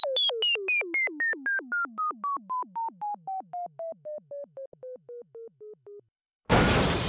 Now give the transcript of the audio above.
(no speech)